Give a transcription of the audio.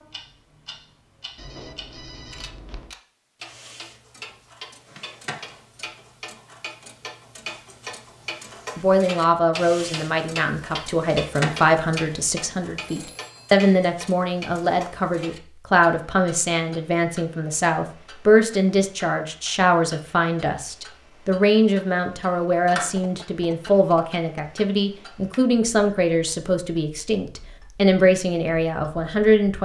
Boiling lava rose in the mighty mountain cup to a height of from 500 to 600 feet. 7 the next morning, a lead-covered cloud of pumice sand advancing from the south burst and discharged showers of fine dust. The range of Mount Tarawera seemed to be in full volcanic activity, including some craters supposed to be extinct, and embracing an area of 120